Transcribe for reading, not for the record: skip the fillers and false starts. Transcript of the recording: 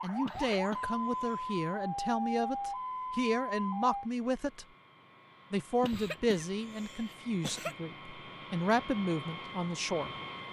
And you dare come with her here and tell me of it? Here and mock me with it? They formed a busy and confused group in rapid movement on the shore.